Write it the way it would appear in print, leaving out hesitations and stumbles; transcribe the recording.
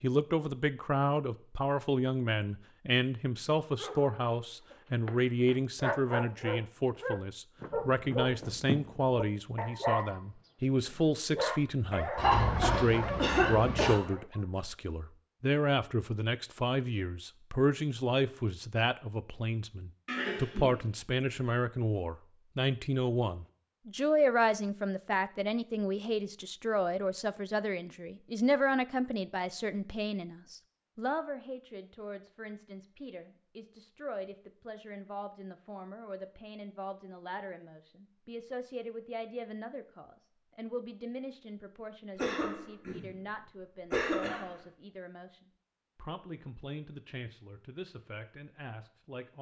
He looked over the big crowd of powerful young men, and, himself a storehouse and radiating center of energy and forcefulness, recognized the same qualities when he saw them. He was full 6 feet in height, straight, broad-shouldered, and muscular. Thereafter, for the next 5 years, Pershing's life was that of a plainsman. Took part in Spanish-American War, 1901. Joy arising from the fact that anything we hate is destroyed or suffers other injury is never unaccompanied by a certain pain in us. Love or hatred towards, for instance, Peter, is destroyed if the pleasure involved in the former or the pain involved in the latter emotion be associated with the idea of another cause, and will be diminished in proportion as we conceive Peter not to have been the sole cause of either emotion. Promptly complained to the Chancellor to this effect and asked, like